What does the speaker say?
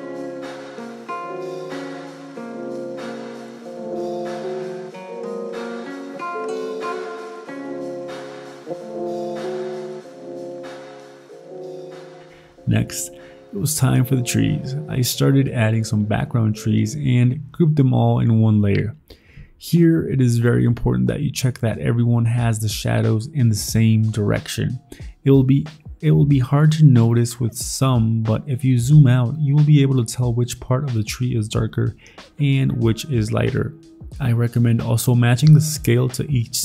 Next, it was time for the trees. I started adding some background trees and grouped them all in one layer. Here, it is very important that you check that everyone has the shadows in the same direction. It will be hard to notice with some, but if you zoom out, you will be able to tell which part of the tree is darker and which is lighter. I recommend also matching the scale to each